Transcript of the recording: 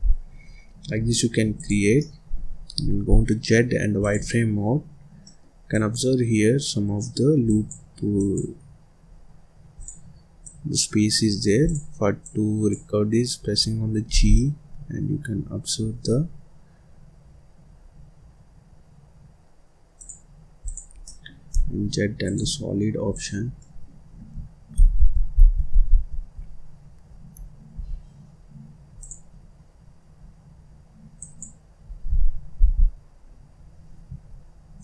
Like this you can create. You go into Z and wireframe mode. You can observe here some of the loop, the space is there. For to record this, pressing on the G, and you can observe the Z and the solid option.